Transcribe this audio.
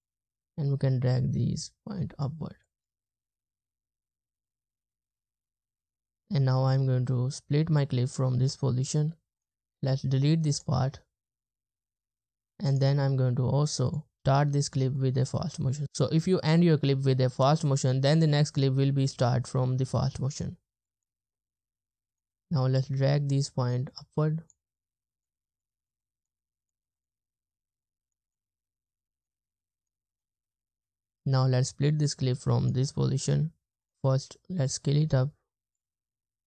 and we can drag these point upward. And now I'm going to split my clip from this position. Let's delete this part, and then I'm going to also start this clip with a fast motion. So if you end your clip with a fast motion, then the next clip will be start from the fast motion. Now let's drag this point upward. Now let's split this clip from this position. First let's scale it up